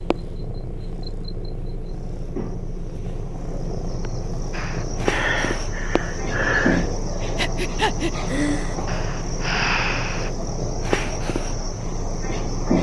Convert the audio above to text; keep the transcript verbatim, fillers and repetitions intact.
(no speech)